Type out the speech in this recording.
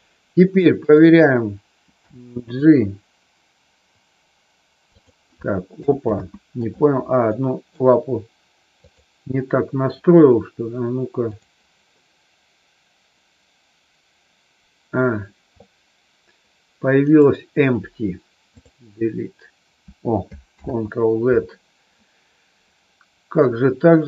Теперь проверяем G. Так, опа, не понял. Одну лапу не так настроил, что ли. Ну-ка. Появилось empty. Delete. О, Ctrl-Z. Как же так?